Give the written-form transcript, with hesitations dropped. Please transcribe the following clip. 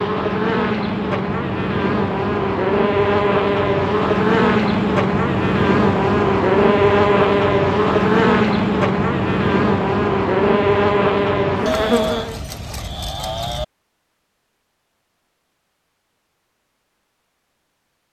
(no speech)